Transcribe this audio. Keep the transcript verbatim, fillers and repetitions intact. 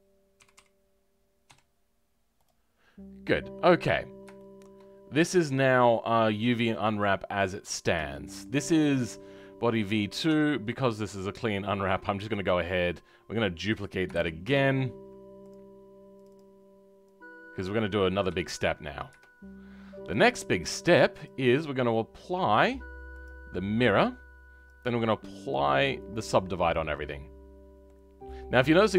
Good. Okay. This is now uh, U V unwrap as it stands. This is body V two. Because this is a clean unwrap, I'm just going to go ahead. We're going to duplicate that again. Because we're going to do another big step now. The next big step is we're going to apply the mirror. Then we're going to apply the subdivide on everything. Now, if you notice